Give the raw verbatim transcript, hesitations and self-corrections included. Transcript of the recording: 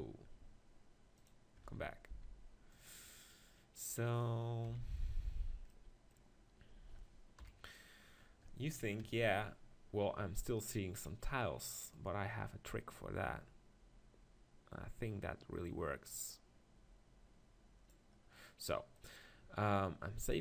come back. So you think, yeah, well, I'm still seeing some tiles, but I have a trick for that. I think that really works. So um, I'm saving